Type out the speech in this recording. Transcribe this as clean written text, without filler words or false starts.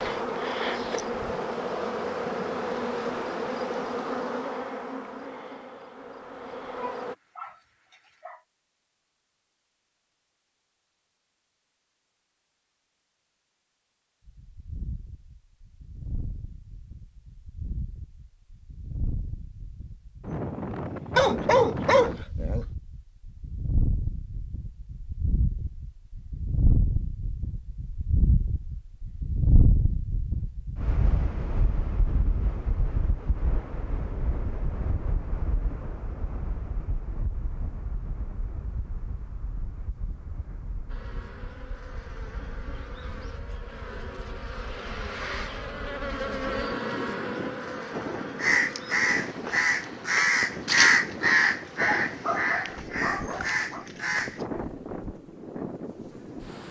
(no speech)